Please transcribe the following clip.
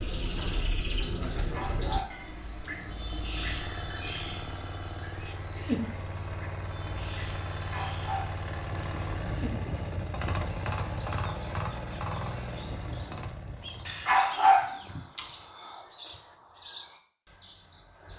(no speech)